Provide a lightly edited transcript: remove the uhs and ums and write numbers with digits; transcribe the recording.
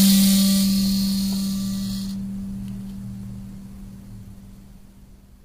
(no speech)